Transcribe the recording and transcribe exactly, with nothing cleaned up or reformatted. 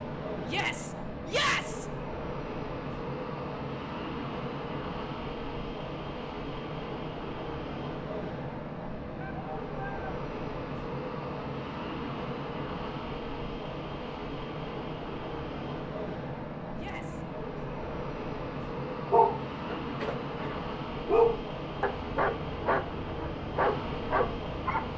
Yes! Yes! Yes!